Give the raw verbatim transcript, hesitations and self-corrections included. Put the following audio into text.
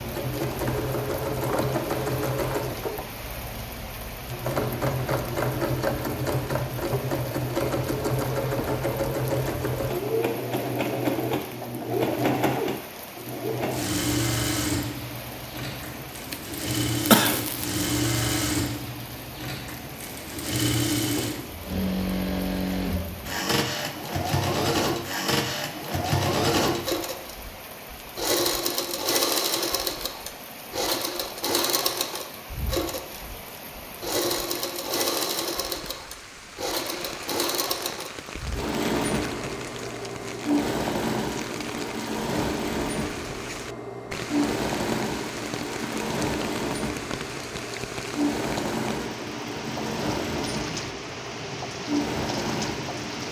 (no speech)